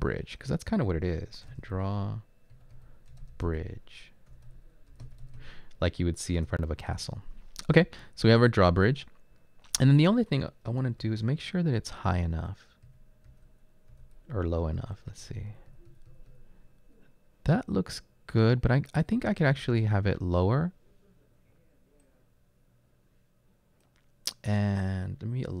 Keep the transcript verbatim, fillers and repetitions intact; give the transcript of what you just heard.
bridge, because that's kind of what it is. Draw bridge, like you would see in front of a castle. Okay, so we have our drawbridge. And then the only thing I want to do is make sure that it's high enough or low enough. Let's see. That looks good, but I, I think I could actually have it lower. And let me